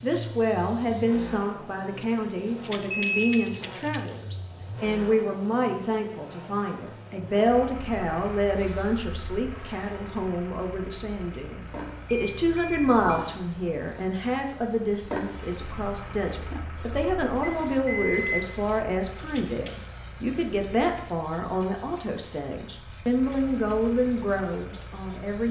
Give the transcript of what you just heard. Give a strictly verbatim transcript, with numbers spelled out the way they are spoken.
This well had been sunk by the county for the convenience of travelers, and we were mighty thankful to find it. A belled cow led a bunch of sleek cattle home over the sand dune. It is two hundred miles from here, and half of the distance is across desert. But they have an automobile route as far as Pinedale. You could get that far on the auto stage. Trembling golden groves on every